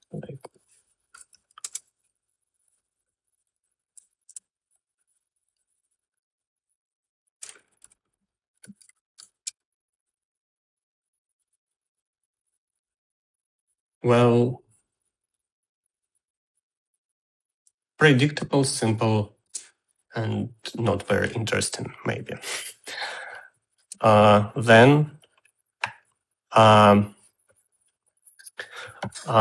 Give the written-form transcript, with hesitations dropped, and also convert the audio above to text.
like well, predictable, simple, and not very interesting, maybe. Then